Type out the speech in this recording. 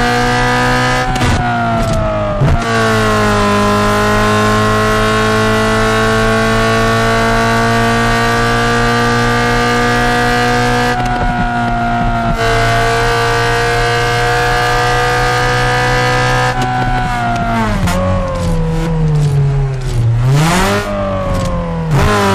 (no speech)